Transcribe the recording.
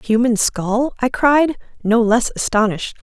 "Human skull?" I cried, no less astonished.